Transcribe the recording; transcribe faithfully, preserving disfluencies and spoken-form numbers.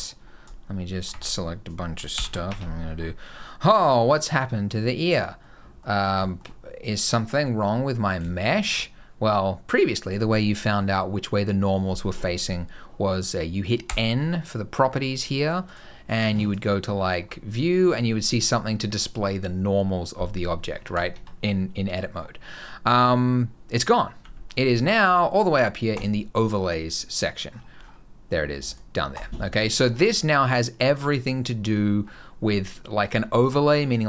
Let me just select a bunch of stuff. I'm gonna do, oh, what's happened to the ear? Um, is something wrong with my mesh? Well, previously, the way you found out which way the normals were facing was uh, you hit N for the properties here, and you would go to like view, and you would see something to display the normals of the object, right? In, in edit mode. Um, it's gone. It is now all the way up here in the overlays section. There it is, down there. Okay, so this now has everything to do with like an overlay, meaning